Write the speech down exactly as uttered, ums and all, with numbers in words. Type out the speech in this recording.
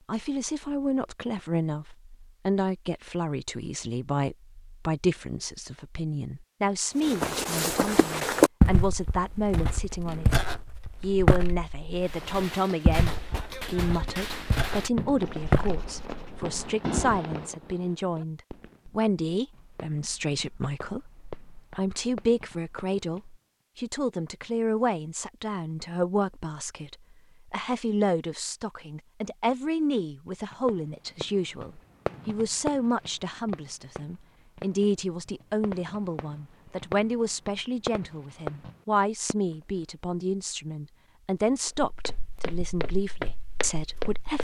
I feel as if I were not clever enough, and I get flurried too easily by, by differences of opinion. Now Smee found a tom-tom, and was at that moment sitting on it. "You will never hear the tom-tom again," he muttered, but inaudibly of course, for strict silence had been enjoined. "Wendy," remonstrated Michael, "I'm too big for a cradle." She told them to clear away and sat down into her work-basket, a heavy load of stocking, and every knee with a hole in it as usual. He was so much the humblest of them, indeed he was the only humble one, that Wendy was specially gentle with him. Wise Smee beat upon the instrument, and then stopped to listen gleefully, said, "Whatever